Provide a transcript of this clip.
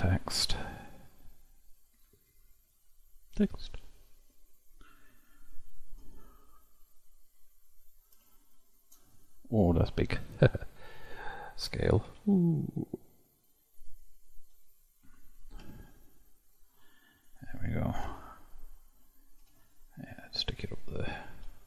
text. Oh, that's big. Scale. Ooh. There we go. Yeah, stick it up there.